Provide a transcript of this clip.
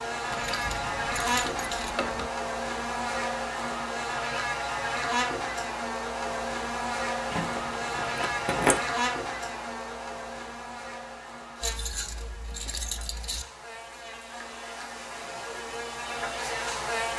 (no speech)